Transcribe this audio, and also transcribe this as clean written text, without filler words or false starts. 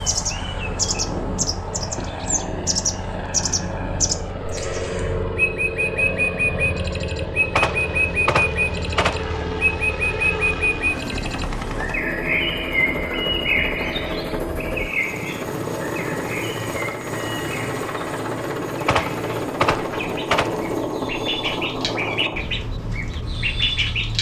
(no speech)